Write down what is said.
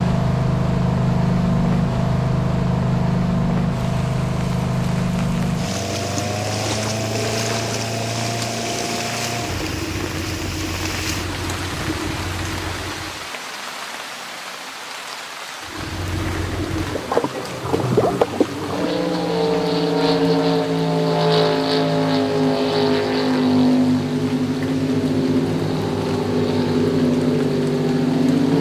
(no speech)